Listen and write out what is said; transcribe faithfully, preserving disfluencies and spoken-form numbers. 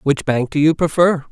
Which bank do you prefer?